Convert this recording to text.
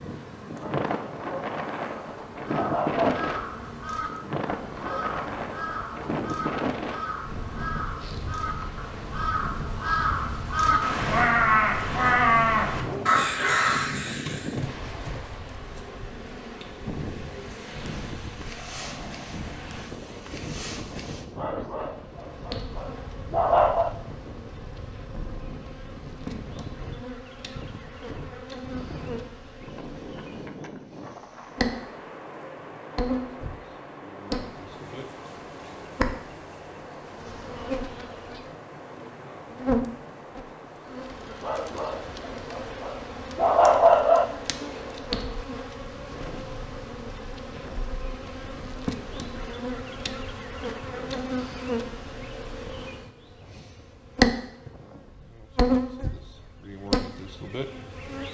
Reward it just a bit.